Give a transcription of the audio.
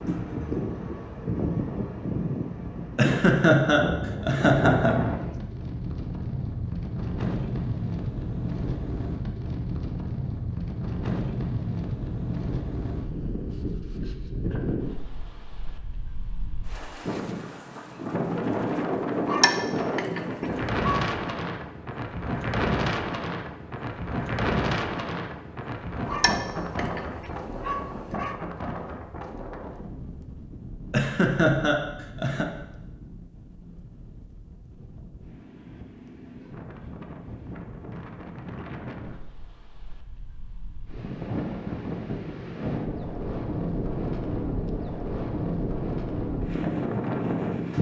(no speech)